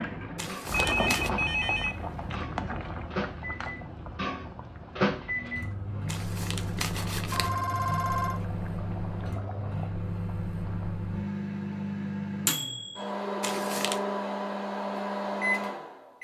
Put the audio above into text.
(no speech)